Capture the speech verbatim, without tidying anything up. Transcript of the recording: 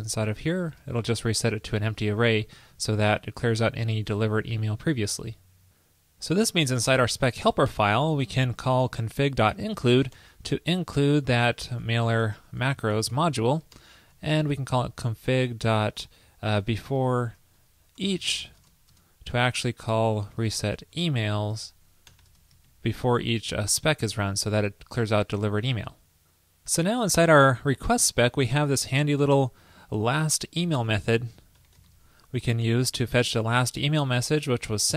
Inside of here, it'll just reset it to an empty array so that it clears out any delivered email previously. So this means inside our spec helper file, we can call config.include to include that mailer macros module, and we can call it config.before each to actually call reset emails before each uh, spec is run so that it clears out delivered email. So now inside our request spec, we have this handy little last email method we can use to fetch the last email message which was sent